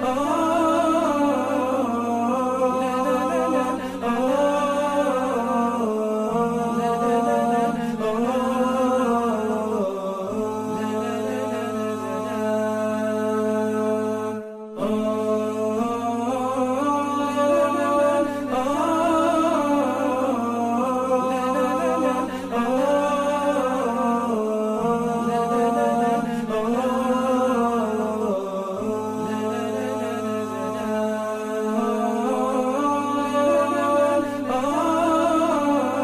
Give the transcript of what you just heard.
(no speech)